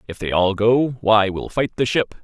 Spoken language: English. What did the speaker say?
If they all go, why, we'll fight the ship.